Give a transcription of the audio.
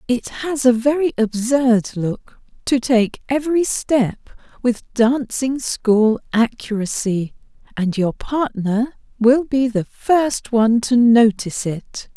It has a very absurd look, to take every step with dancing school accuracy, and your partner will be the first one to notice it.